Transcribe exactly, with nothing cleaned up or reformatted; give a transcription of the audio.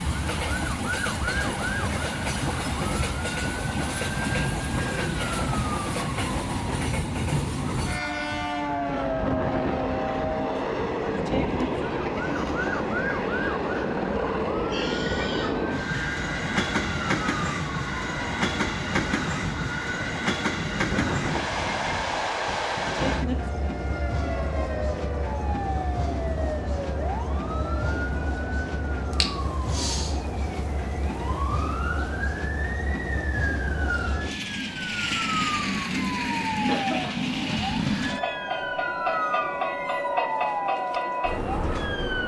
(no speech)